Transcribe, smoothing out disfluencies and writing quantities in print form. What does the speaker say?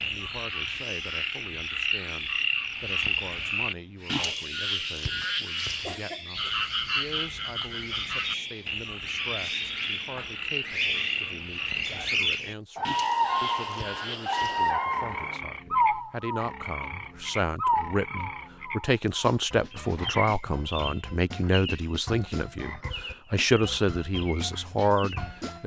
I need hardly say that I fully understand that as regards money, you are offering everything where you can get nothing. He is, I believe, in such a state of mental distress to be hardly capable of giving me considerate answers. I think that he has merely something like a heart inside him. Had he not come, or sent, or written, or taken some step before the trial comes on to make you know that he was thinking of you, I should have said that he was as hard